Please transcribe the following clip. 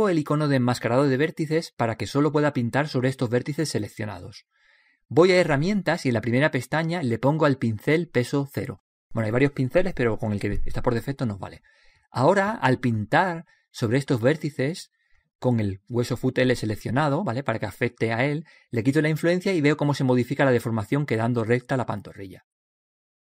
el icono de enmascarado de vértices para que solo pueda pintar sobre estos vértices seleccionados. Voy a herramientas y en la primera pestaña le pongo al pincel peso 0. Bueno, hay varios pinceles, pero con el que está por defecto nos vale. Ahora, al pintar sobre estos vértices, con el hueso Foot L seleccionado, ¿vale? Para que afecte a él, le quito la influencia y veo cómo se modifica la deformación quedando recta la pantorrilla.